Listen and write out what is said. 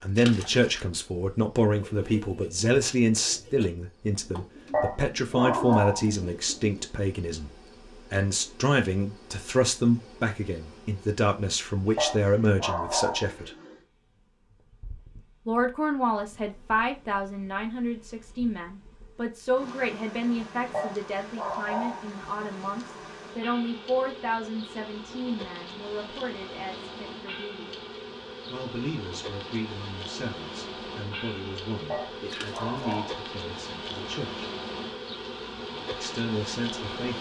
And then the church comes forward, not borrowing from the people, but zealously instilling into them the petrified formalities of an extinct paganism, and striving to thrust them back again into the darkness from which they are emerging with such effort. Lord Cornwallis had 5,960 men, but so great had been the effects of the deadly climate in the autumn months that only 4,017 men were reported as fit for duty. While believers were agreed among themselves, and the body was one, it had no need to declare itself to the church. External sense of faith